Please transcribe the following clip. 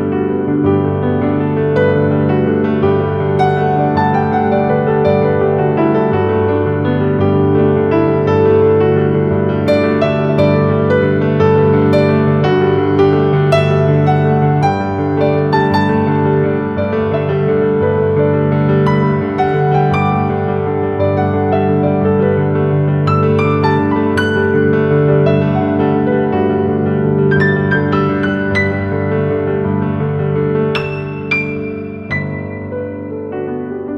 (no speech)